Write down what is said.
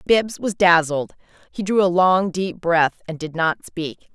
Bibbs was dazzled. He drew a long, deep breath and did not speak.